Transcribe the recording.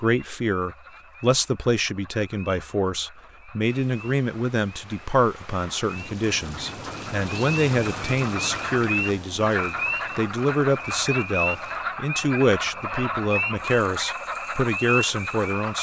great fear, lest the place should be taken by force, made an agreement with them to depart upon certain conditions. And when they had obtained the security they desired, they delivered up the citadel, into which the people of Machaerus put a garrison for their own